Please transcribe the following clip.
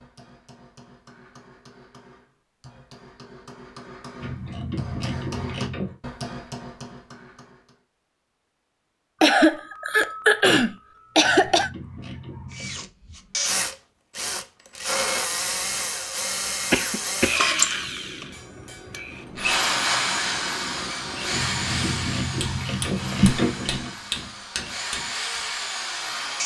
(no speech)